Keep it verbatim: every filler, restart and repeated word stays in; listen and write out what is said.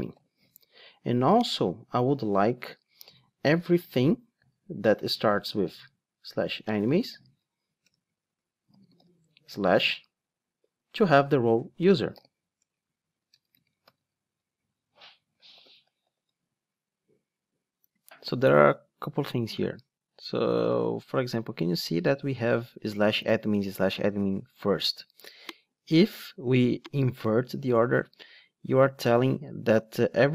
And also I would like everything that starts with slash enemies slash to have the role user. So there are a couple things here. So for example, can you see that we have slash admin slash admin first? If we invert the order, you are telling that uh, every